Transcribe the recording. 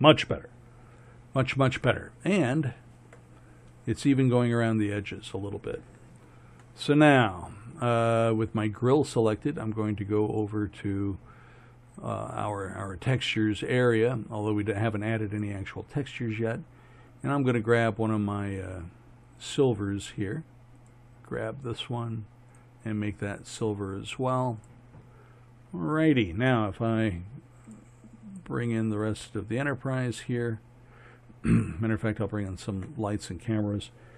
Much better. Much, much better. And it's even going around the edges a little bit. So now, with my grill selected, I'm going to go over to our textures area, although we haven't added any actual textures yet. And I'm going to grab one of my silvers here. Grab this one and make that silver as well. Alrighty, now if I bring in the rest of the Enterprise here, matter of fact, I'll bring in some lights and cameras.